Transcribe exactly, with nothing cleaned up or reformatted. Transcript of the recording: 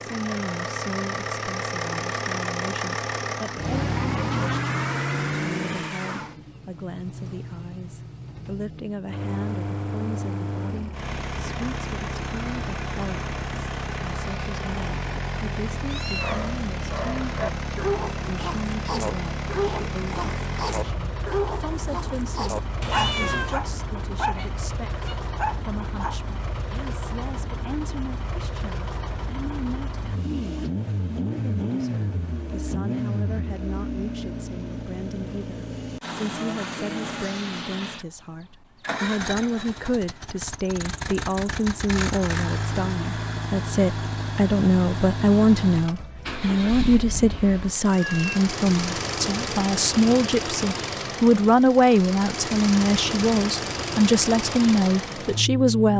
Some women are so expressive and understand emotion that every gesture, a turn of the head, a glance of the eyes, the lifting of a hand or the poise of the body, speaks with a tone of eloquence, and such is men. The distance between them is too important, and she needs to love, she owes it exhaustion. Tom said to himself that was just what he should have expected from a hunchback. Yes, yes, but answer my question. Am I not happy? Everybody is happy. The sun, however, had not reached its aim with Brandon either, since he had set his brain against his heart, and had done what he could to stay the all-consuming orb at its dying. That's it. I don't know, but I want to know. And I want you to sit here beside me and film me. Attacked by a small gypsy who would run away without telling where she was, and just let him know that she was well.